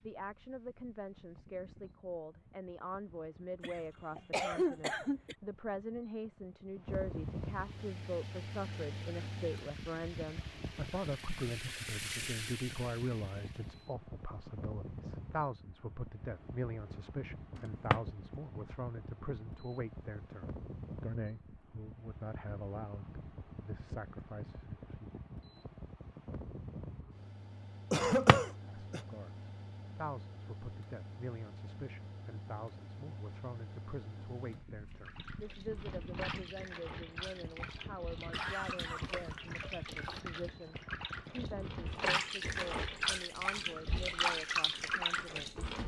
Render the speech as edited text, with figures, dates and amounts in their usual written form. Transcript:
The action of the convention scarcely cold, and the envoys midway across the continent, the president hastened to New Jersey to cast his vote for suffrage in a state referendum. My father quickly anticipated the danger before I realized its awful possibilities. Thousands were put to death merely on suspicion, and thousands more were thrown into prison to await their turn. Darnay, who would not have allowed this sacrifice, thousands were put to death merely on suspicion, and thousands more were thrown into prison to await their turn. This visit of the representatives of women with power marked rather in advance from the president's position. Convention scarcely cold, and the envoys midway across the continent.